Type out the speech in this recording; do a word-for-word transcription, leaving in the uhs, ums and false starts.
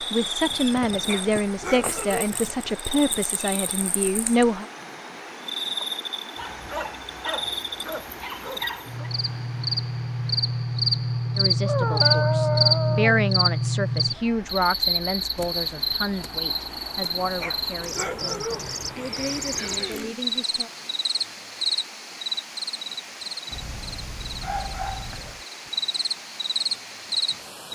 With such a man as Miserrimus Dexter, and for such a purpose as I had in view, no... irresistible force, burying on its surface huge rocks and immense boulders of tons weight, as water would carry it. You agree with me that leaving this cat...